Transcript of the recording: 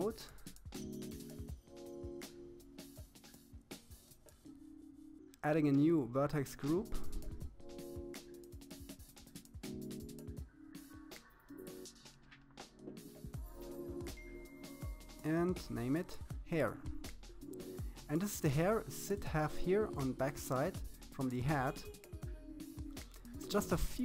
Gut. Adding a new vertex group. And name it hair. And this is the hair Sid have here on backside from the head. It's just a few